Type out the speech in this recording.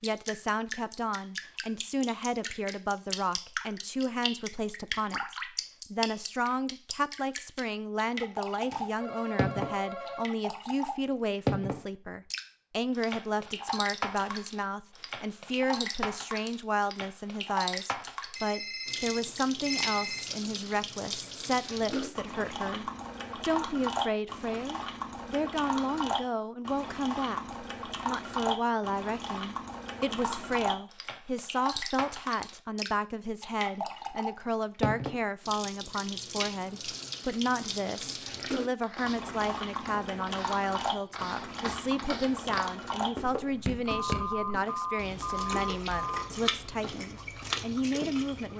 Yet the sound kept on, and soon a head appeared above the rock, and 2 hands were placed upon it. Then a strong, cat-like spring landed the lithe young owner of the head only a few feet away from the sleeper. Anger had left its mark about his mouth, and fear had put a strange wildness in his eyes. But there was something else in his reckless, set lips that hurt her. "Don't be afraid, Frere. They're gone long ago, and won't come back. Not for a while, I reckon." It was Frale, his soft felt hat on the back of his head, and the curl of dark hair falling upon his forehead. But not this. To live a hermit's life in a cabin on a wild hilltop. His sleep had been sound, and he felt a rejuvenation he had not experienced in many months. His lips tightened, and he made a movement with